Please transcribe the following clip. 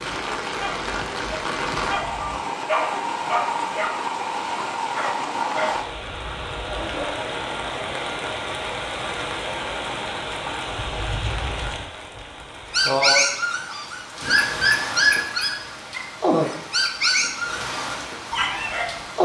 (no speech)